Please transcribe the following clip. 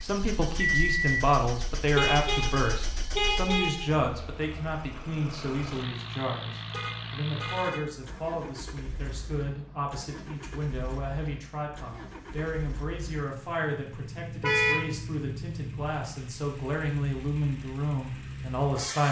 Some people keep yeast in bottles, but they are apt to burst. Some use jugs, but they cannot be cleaned so easily as jars. But in the corridors that follow the suite, there stood, opposite each window, a heavy tripod, bearing a brazier of fire that protected its rays through the tinted glass and so glaringly illumined the room, and all is silent.